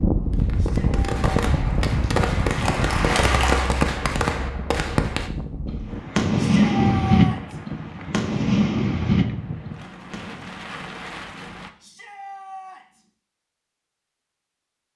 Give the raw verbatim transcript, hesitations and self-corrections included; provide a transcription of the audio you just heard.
(no speech)